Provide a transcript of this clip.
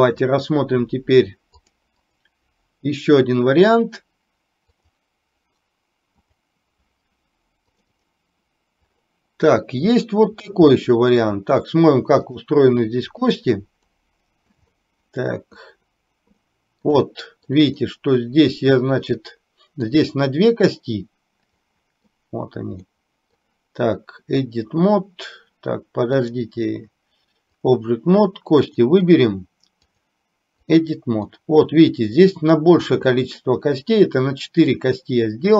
Давайте рассмотрим теперь еще один вариант. Так, есть вот такой еще вариант. Так, смотрим, как устроены здесь кости. Так, вот, видите, что здесь я, значит, здесь на 2 кости. Вот они. Так, Edit Mode. Так, подождите. Object Mode, кости выберем. Edit Mode. Вот, видите, здесь на большее количество костей. Это на 4 кости я сделал.